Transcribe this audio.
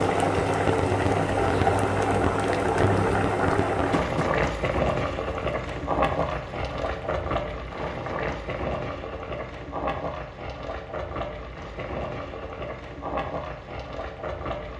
(no speech)